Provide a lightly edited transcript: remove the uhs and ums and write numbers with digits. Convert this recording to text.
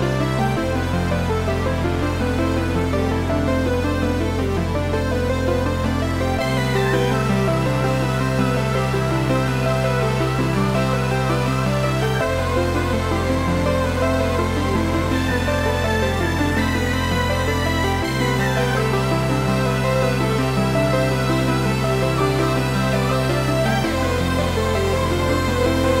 (no speech)